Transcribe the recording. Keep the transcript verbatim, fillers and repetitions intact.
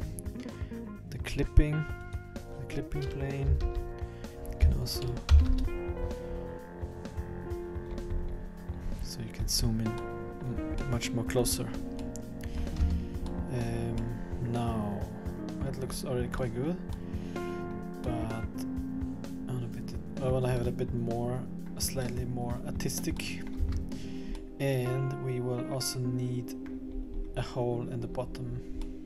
the clipping, the clipping plane. You can also, so you can zoom in much more closer. Um, now that looks already quite good, but I want a bit. I want to have it a bit more, slightly more artistic, and we will also need a hole in the bottom